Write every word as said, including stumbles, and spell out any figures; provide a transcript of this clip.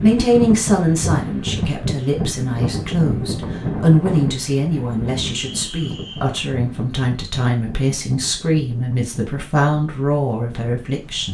Maintaining sullen silence, she kept her lips and eyes closed, unwilling to see anyone lest she should speak, uttering from time to time a piercing scream amidst the profound roar of her affliction.